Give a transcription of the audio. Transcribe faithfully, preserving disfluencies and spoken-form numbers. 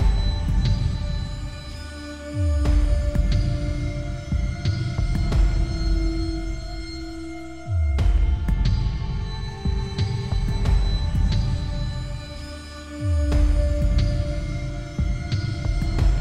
(no speech)